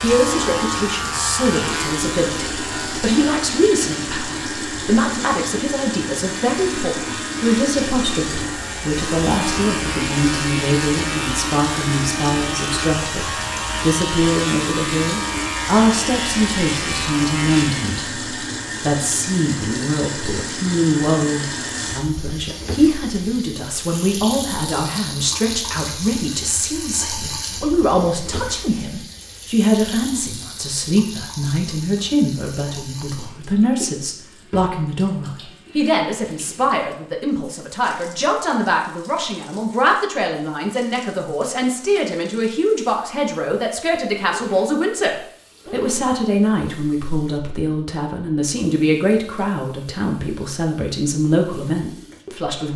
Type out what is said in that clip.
He owes his reputation solely to his ability, but he lacks reasoning power. The mathematics of his ideas are very poor. With this apostrophe, which at the last word begins to be radiant and sparkling spires obstructed, disappearing over the hill, our steps and traces find a mountain. That seething whirlpool of healing woe and pleasure. He had eluded us when we all had our hands stretched out ready to seize him. When we were almost touching him, she had a fancy not to sleep that night in her chamber, but in the boudoir with her nurses, locking the door on him. He then, as if inspired with the impulse of a tiger, jumped on the back of the rushing animal, grabbed the trailing lines and neck of the horse, and steered him into a huge box hedgerow that skirted the castle walls of Windsor. It was Saturday night when we pulled up at the old tavern, and there seemed to be a great crowd of town people celebrating some local event. Flushed with